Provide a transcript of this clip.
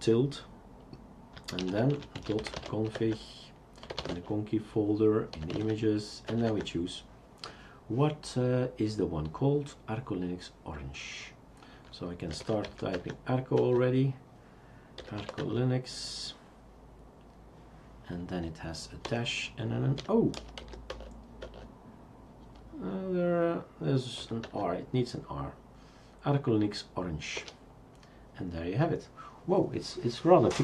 tilt, and then .config in the conky folder in the images, and then we choose what is the one called Arco Linux Orange. So I can start typing Arco already, Arco Linux, and then it has a dash and then an O. There's an R, it needs an R. Arco Linux Orange. And there you have it. Whoa, it's rather